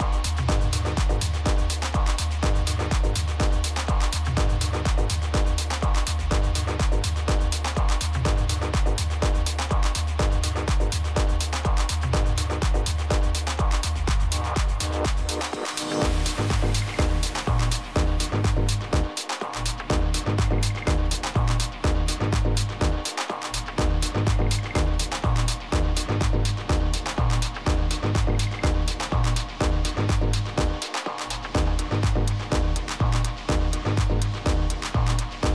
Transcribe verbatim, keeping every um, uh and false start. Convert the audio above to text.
(no speech)